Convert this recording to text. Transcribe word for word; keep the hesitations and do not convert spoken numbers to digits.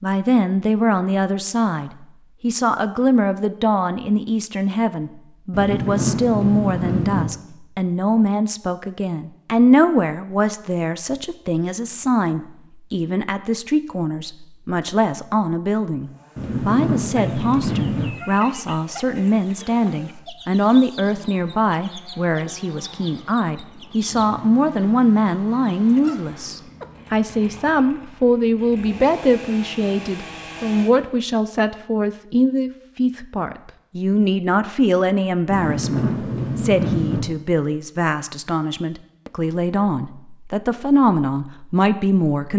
By then they were on the other side. He saw a glimmer of the dawn in the eastern heaven, but it was still more than dusk, and no man spoke again. And nowhere was there such a thing as a sign, even at the street corners, much less on a building. By the said postern Ralph saw certain men standing, and on the earth nearby, whereas he was keen-eyed, he saw more than one man lying moveless. I say some, for they will be better appreciated from what we shall set forth in the fifth part. You need not feel any embarrassment, said he to Billy's vast astonishment. Quickly laid on, that the phenomenon might be more